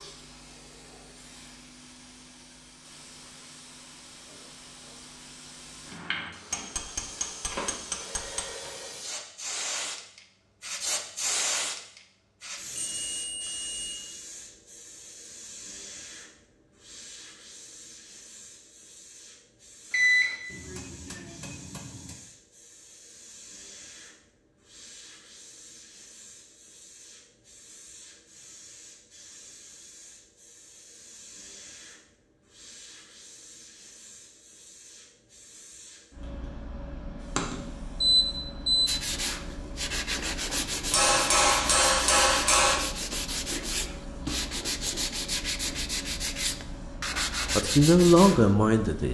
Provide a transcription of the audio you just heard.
But he no longer minded it.